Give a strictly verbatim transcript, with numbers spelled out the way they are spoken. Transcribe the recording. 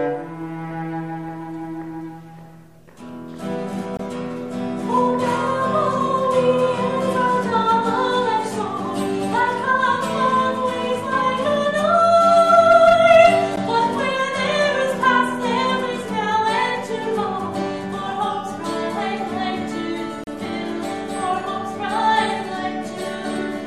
(no speech)